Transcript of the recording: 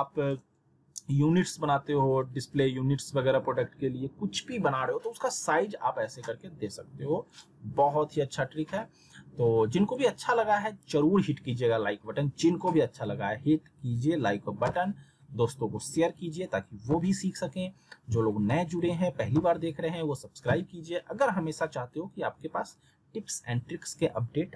आप यूनिट्स बनाते हो, डिस्प्ले यूनिट्स वगैरह प्रोडक्ट के लिए कुछ भी बना रहे हो तो उसका साइज आप ऐसे करके दे सकते हो। बहुत ही अच्छा ट्रिक है। तो जिनको भी अच्छा लगा है जरूर हिट कीजिएगा लाइक बटन। जिनको भी अच्छा लगा है हिट कीजिए लाइक बटन, दोस्तों को शेयर कीजिए ताकि वो भी सीख सकें। जो लोग नए जुड़े हैं, पहली बार देख रहे हैं, वो सब्सक्राइब कीजिए। अगर हमेशा चाहते हो कि आपके पास टिप्स एंड ट्रिक्स के अपडेट